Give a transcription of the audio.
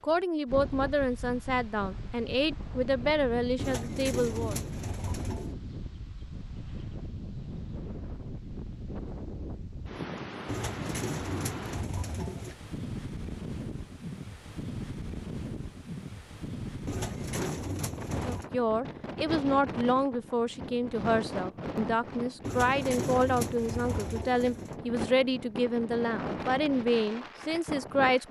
Accordingly, both mother and son sat down and ate with a better relish as the table was. It was not long before she came to herself. In darkness, cried and called out to his uncle to tell him he was ready to give him the lamb. But in vain, since his cries